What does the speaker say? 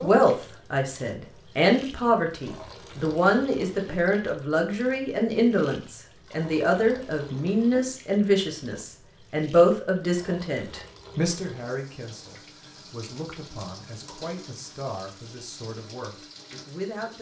Wealth, I said, and poverty. The one is the parent of luxury and indolence, and the other of meanness and viciousness, and both of discontent. Mr. Harry Kinster was looked upon as quite a star for this sort of work. Without